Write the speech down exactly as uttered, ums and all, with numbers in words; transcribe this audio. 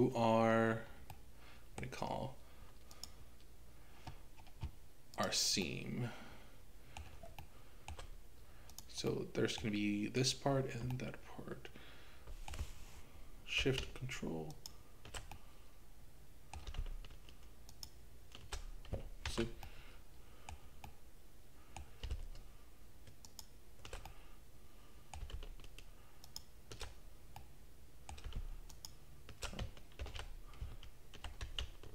our, what do you call, our seam. So there's going to be this part and that part. Shift Control. See?